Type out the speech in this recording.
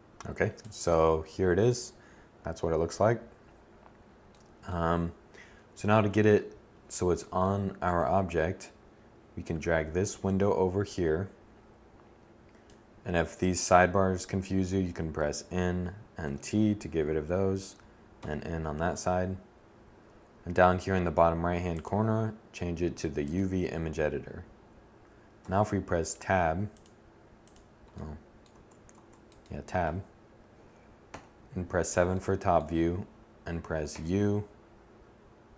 Okay, so here it is. That's what it looks like. So now to get it so it's on our object, we can drag this window over here. And if these sidebars confuse you, you can press N and T to get rid of those, and N on that side. And down here in the bottom right hand corner, change it to the UV image editor. Now if we press Tab, Tab, and press 7 for top view, and press U